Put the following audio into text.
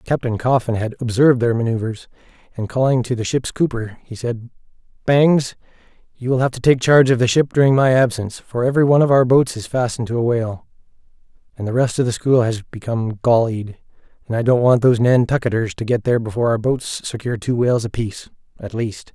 Captain Coffin had observed their maneuvers, and calling to the ship's cooper, he said, "Bangs, you will have to take charge of the ship during my absence, for every one of our boats is fastened to a whale, and the rest of the school has become gullied, and I don't want those Nantucketers to get there before our boats secure 2 whales apiece, at least."